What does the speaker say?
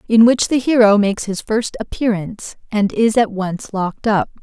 in which the hero makes his first appearance and is at once locked up.